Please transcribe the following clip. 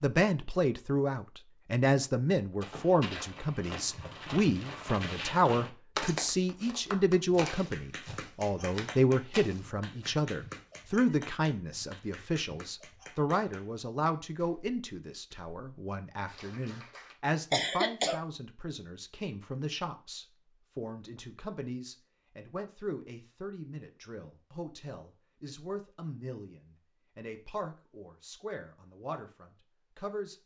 The band played throughout, and as the men were formed into companies, we, from the tower, could see each individual company, although they were hidden from each other. Through the kindness of the officials, the rider was allowed to go into this tower one afternoon as the 5,000 prisoners came from the shops, formed into companies, and went through a 30-minute drill. A hotel is worth $1 million, and a park or square on the waterfront covers